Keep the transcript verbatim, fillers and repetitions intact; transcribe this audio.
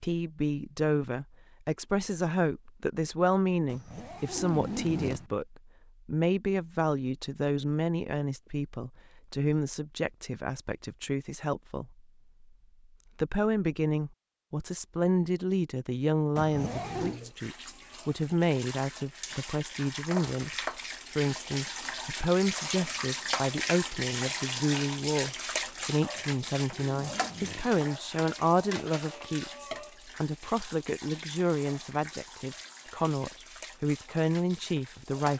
T B Dover, expresses a hope that this well-meaning, if somewhat tedious book, may be of value to those many earnest people to whom the subjective aspect of truth is helpful. The poem beginning, "What a splendid leader the young lions of Fleet Street would have made out of the prestige of England," for instance, a poem suggested by the opening of the Zulu War in eighteen seventy-nine. His poems show an ardent love of Keats and a profligate luxuriance of adjectives. Connaught, who is Colonel-in-Chief of the Rifles,